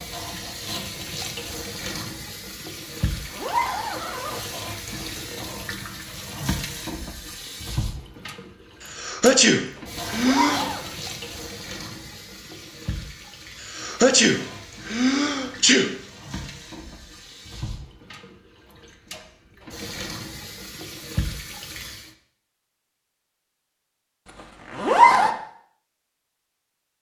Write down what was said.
Achoo! Achoo! Achoo!